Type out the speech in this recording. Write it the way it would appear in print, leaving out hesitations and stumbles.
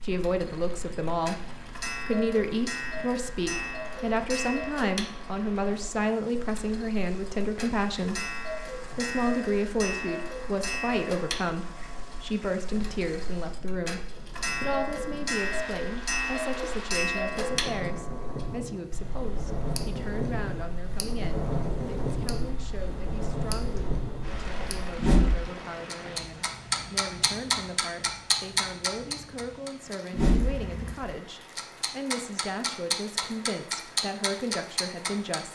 She avoided the looks of them all, could neither eat nor speak, and after some time, on her mother silently pressing her hand with tender compassion, her small degree of fortitude was quite overcome. She burst into tears and left the room. But all this may be explained by such a situation of his affairs as you have supposed. He turned round on their coming in, and his countenance showed that he strongly took the emotion of overpowered Marianne. Their return from the park, they found Willoughby's clerical and servant waiting at the cottage, and Mrs. Dashwood was convinced that her conjecture had been just.